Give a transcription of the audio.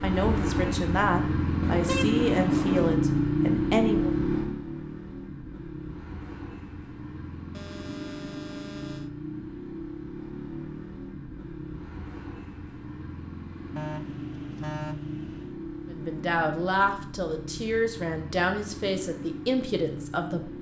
I know he's rich in that. I see and feel it. And anyone... Ben Dowd laughed till the tears ran down his face at the impudence of the